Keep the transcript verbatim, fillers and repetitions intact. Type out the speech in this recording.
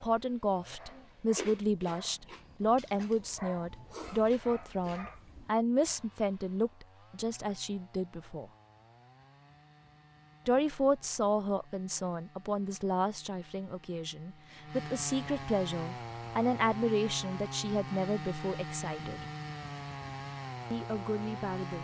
Horton coughed, Miss Woodley blushed, Lord Elmwood sneered, Dorriforth frowned, and Miss Fenton looked just as she did before. Dorriforth saw her concern upon this last trifling occasion with a secret pleasure and an admiration that she had never before excited. A goodly parable.